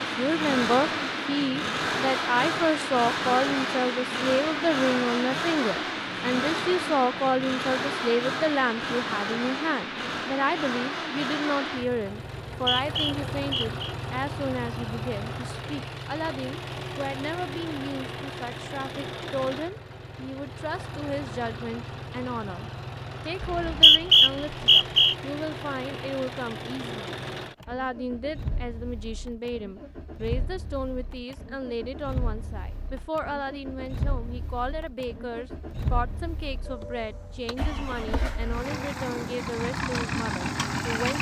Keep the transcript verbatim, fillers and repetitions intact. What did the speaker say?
You remember, he that I first saw called himself the slave of the ring on my finger, and this you saw called himself the slave of the lamp you had in your hand. But I believe you did not hear him, for I think he fainted as soon as he began to speak. Aladdin, who had never been used to such traffic, told him he would trust to his judgment and honor. Take hold of the ring and lift it up. You will find it will come easily. Aladdin did as the magician bade him, raised the stone with ease and laid it on one side. Before Aladdin went home, he called at a baker's, bought some cakes of bread, changed his money, and on his return gave the rest to his mother, who went